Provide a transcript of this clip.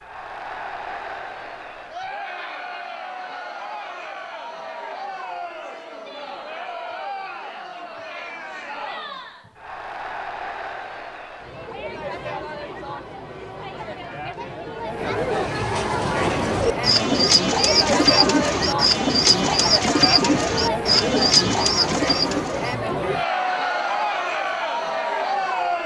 (no speech)